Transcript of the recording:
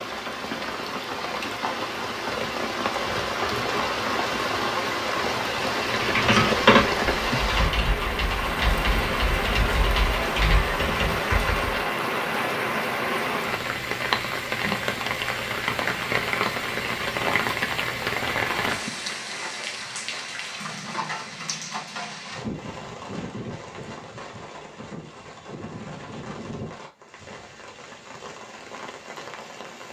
(no speech)